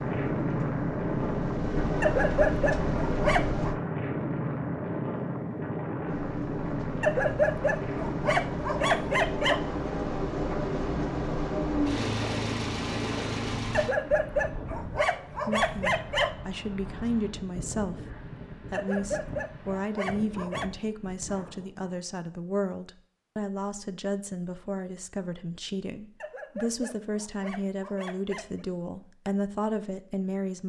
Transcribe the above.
I should be kinder to myself, at least, were I to leave you and take myself to the other side of the world. But I lost to Judson before I discovered him cheating. This was the first time he had ever alluded to the duel, and the thought of it in Mary's